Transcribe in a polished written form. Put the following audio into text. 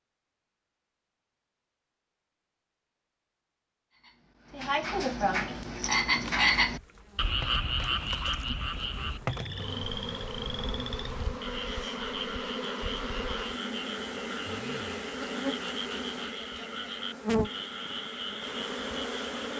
Say hi to the froggy.